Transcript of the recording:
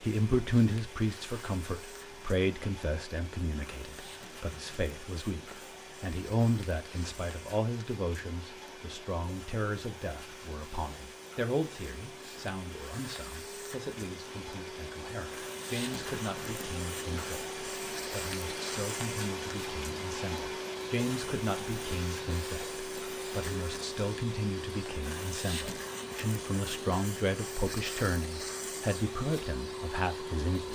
He importuned his priests for comfort, prayed, confessed, and communicated, but his faith was weak, and he owned that, in spite of all his devotions, the strong terrors of death were upon him. Their old theory, sound or unsound, was at least complete and coherent. James could not be king in faith, but he must still continue to be king in symbol. James could not be king in faith, but he must still continue to be king in symbol. From the strong dread of popish tyranny had deprived him of half his income.